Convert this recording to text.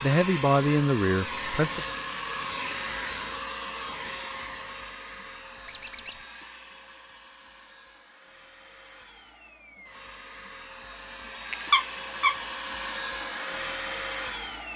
The heavy body in the rear pressed the